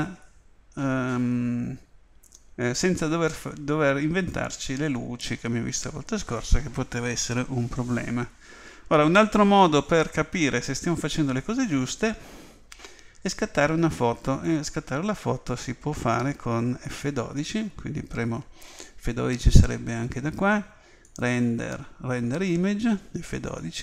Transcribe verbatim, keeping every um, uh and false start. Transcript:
um, eh, senza dover, dover inventarci le luci che abbiamo visto la volta scorsa, che poteva essere un problema. Ora, un altro modo per capire se stiamo facendo le cose giuste è scattare una foto, e scattare la foto si può fare con F dodici, quindi premo F dodici, sarebbe anche da qua, render, render image, F dodici,